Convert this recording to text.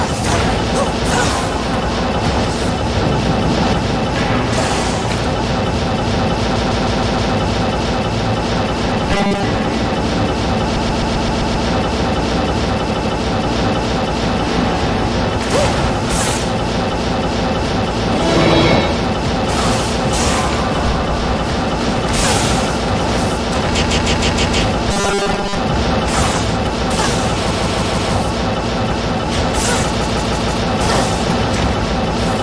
(no speech)